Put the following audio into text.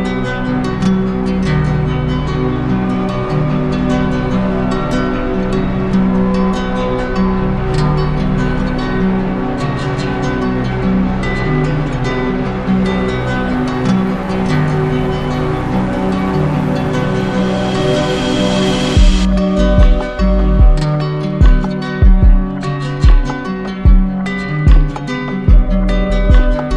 (no speech)